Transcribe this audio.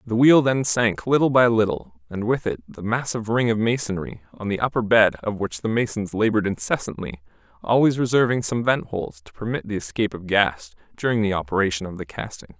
The wheel then sank little by little, and with it the massive ring of masonry, on the upper bed of which the masons labored incessantly, always reserving some vent holes to permit the escape of gas during the operation of the casting.